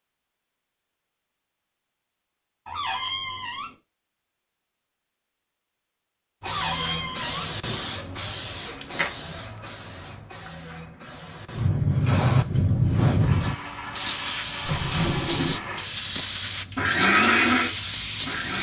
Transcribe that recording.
(no speech)